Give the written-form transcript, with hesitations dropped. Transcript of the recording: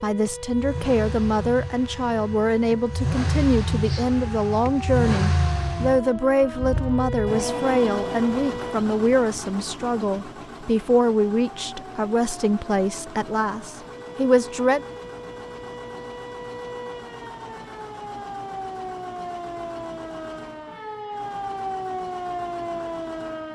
By this tender care, the mother and child were enabled to continue to the end of the long journey, though the brave little mother was frail and weak from the wearisome struggle. Before we reached a resting place at last, he was